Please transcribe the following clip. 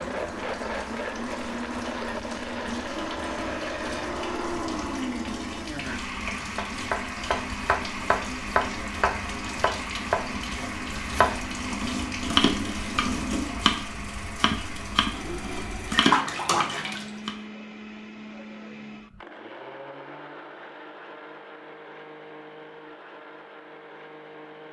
(no speech)